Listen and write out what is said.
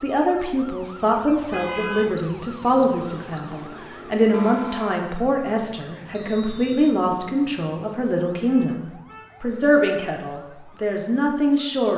The other pupils thought themselves at liberty to follow this example, and in a month's time poor Esther had completely lost control of her little kingdom. "Preserving kettle, there's nothing surer